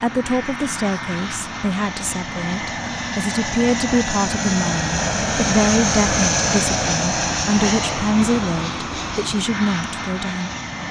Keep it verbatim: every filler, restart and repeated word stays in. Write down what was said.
At the top of the staircase, they had to separate, as it appeared to be part of the moral, but very definite discipline under which Pansy lived that she should not go down.